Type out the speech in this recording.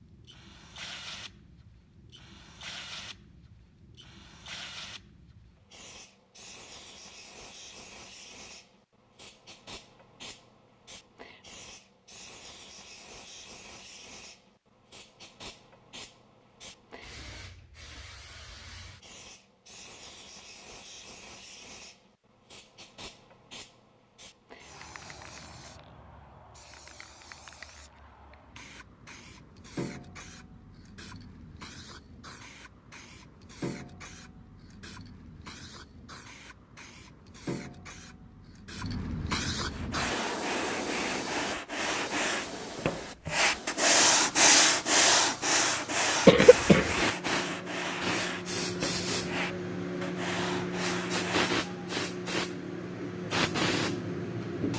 (no speech)